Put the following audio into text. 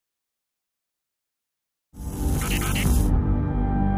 (no speech)